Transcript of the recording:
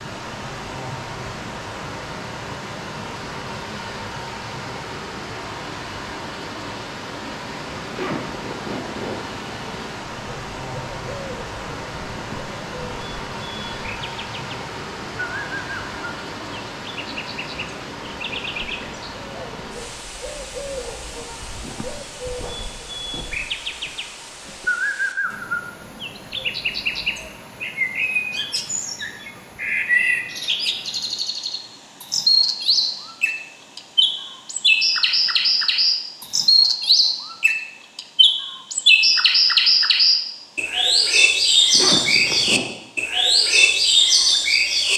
(no speech)